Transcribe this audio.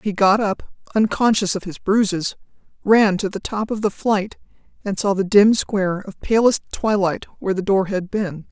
He got up, unconscious of his bruises, ran to the top of the flight, and saw the dim square of palest twilight where the door had been.